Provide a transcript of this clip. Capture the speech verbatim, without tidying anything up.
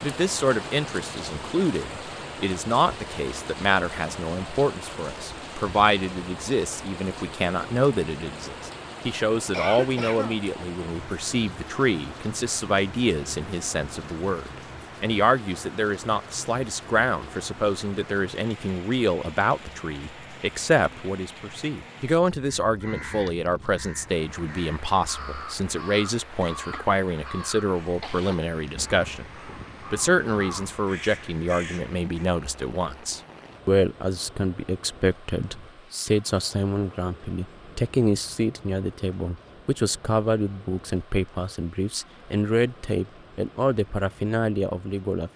But if this sort of interest is included, it is not the case that matter has no importance for us, provided it exists even if we cannot know that it exists. He shows that all we know immediately when we perceive the tree consists of ideas in his sense of the word. And he argues that there is not the slightest ground for supposing that there is anything real about the tree except what is perceived. To go into this argument fully at our present stage would be impossible, since it raises points requiring a considerable preliminary discussion. But certain reasons for rejecting the argument may be noticed at once. Well, as can be expected, said Sir Simon grumpily, taking his seat near the table, which was covered with books and papers and briefs and red tape and all the paraphernalia of legal affairs.